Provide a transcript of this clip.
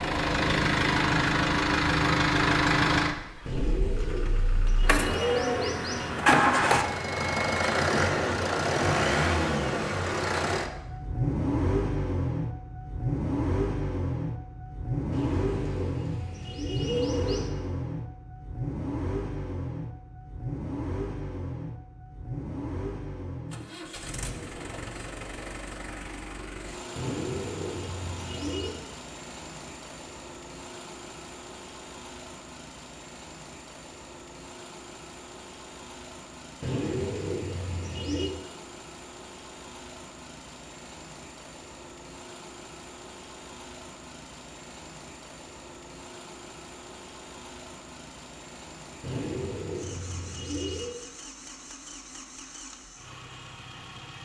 (no speech)